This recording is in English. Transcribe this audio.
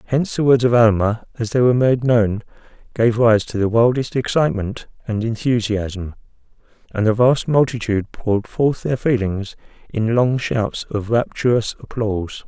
Hence the words of Alma, as they were made known, gave rise to the wildest excitement and enthusiasm, and the vast multitude poured forth their feelings in long shouts of rapturous applause.